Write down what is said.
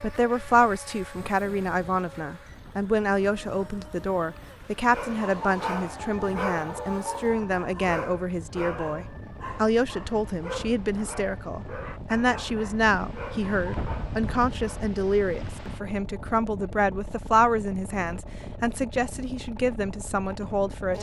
But there were flowers too from Katerina Ivanovna, and when Alyosha opened the door, the captain had a bunch in his trembling hands and was strewing them again over his dear boy. Alyosha told him she had been hysterical, and that she was now, he heard, unconscious and delirious, for him to crumble the bread with the flowers in his hands, and suggested he should give them to someone to hold for a